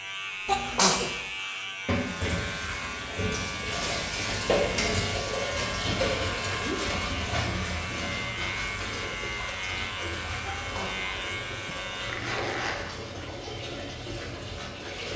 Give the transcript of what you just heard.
(no speech)